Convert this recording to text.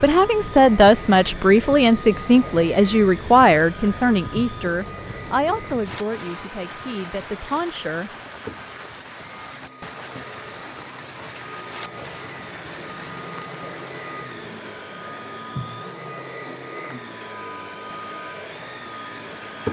But having said thus much briefly and succinctly as you required concerning Easter, I also exhort you to take heed that the tonsure